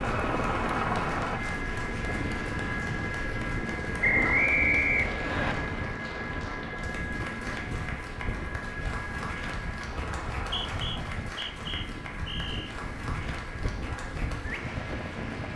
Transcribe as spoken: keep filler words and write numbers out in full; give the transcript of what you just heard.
(no speech)